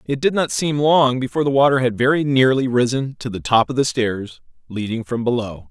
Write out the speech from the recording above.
It did not seem long before the water had very nearly risen to the top of the stairs leading from below.